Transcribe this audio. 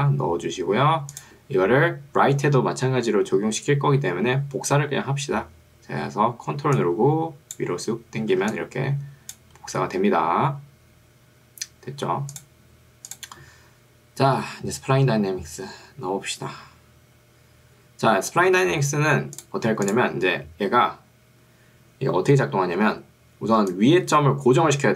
넣어주시고요. 이거를 right에도 마찬가지로 적용시킬 거기 때문에 복사를 그냥 합시다. 자, 그래서 컨트롤 누르고 위로 쑥 당기면 이렇게 복사가 됩니다. 됐죠? 자, 이제 스플라인 다이내믹스 넣어봅시다. 자, 스플라인 다이내믹스는 어떻게 할 거냐면, 이제 얘가 어떻게 작동하냐면, 우선 위의 점을 고정을 시켜야 돼요.